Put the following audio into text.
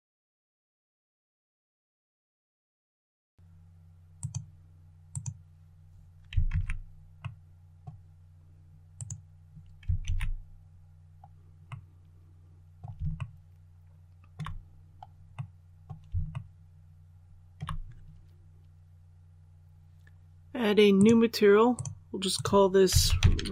Add a new material. We'll just call this